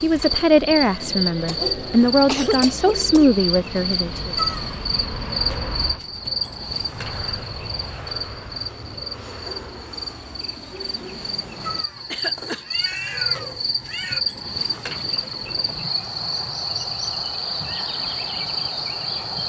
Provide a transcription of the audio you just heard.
He was a petted air-ass, remember, and the world had gone so smoothly with her hitherto.